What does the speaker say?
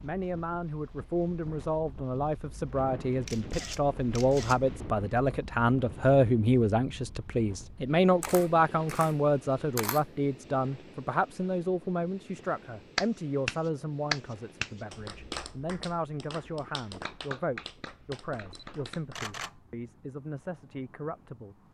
Many a man who had reformed and resolved on a life of sobriety has been pitched off into old habits by the delicate hand of her whom he was anxious to please. It may not call back unkind words uttered or rough deeds done, for perhaps in those awful moments you struck her. Empty your cellars and wine closets of the beverage, and then come out and give us your hand, your vote, your prayers, your sympathy. Is of necessity corruptible,